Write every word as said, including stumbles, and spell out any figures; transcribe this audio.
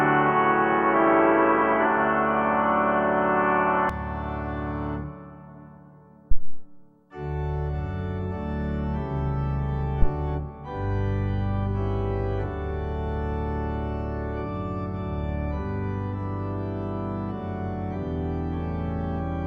(no speech)